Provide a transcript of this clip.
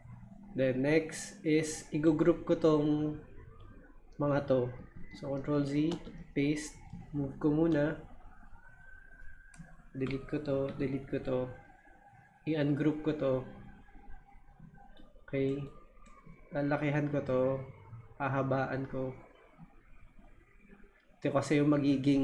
Then next is i-group ko tong mga to. So Ctrl Z, paste, move ko muna. Delete ko to. I-ungroup ko to. Okay. Lalakihan ko to. Pahabaan ko. Ito kasi yung magiging